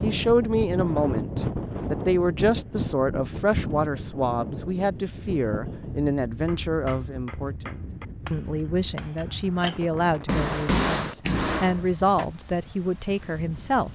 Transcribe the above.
He showed me in a moment that they were just the sort of freshwater swabs we had to fear in an adventure of importance. Wishing that she might be allowed to go to his friends, and resolved that he would take her himself